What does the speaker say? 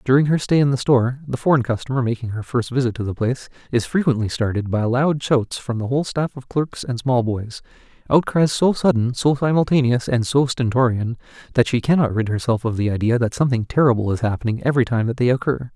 During her stay in the store, the foreign customer making her first visit to the place is frequently started by loud shouts from the whole staff of clerks and small boys, outcries so sudden, so simultaneous, and so stentorian that she cannot rid herself of the idea that something terrible is happening every time that they occur.